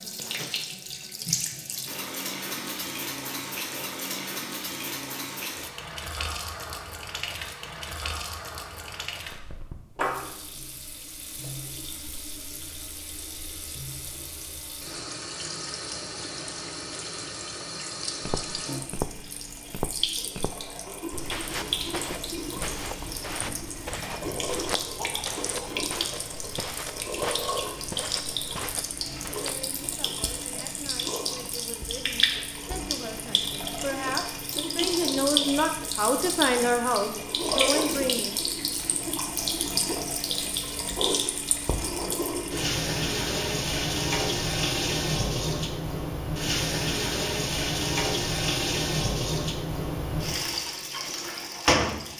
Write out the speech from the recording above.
Not how to find our house, go and bring it.